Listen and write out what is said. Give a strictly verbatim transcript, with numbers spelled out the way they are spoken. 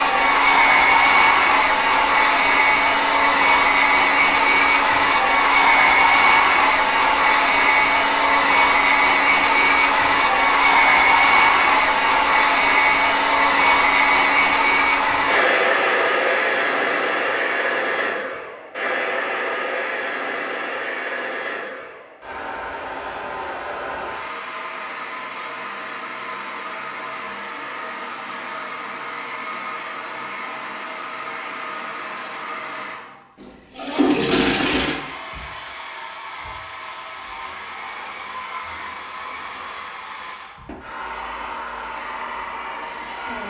Oh,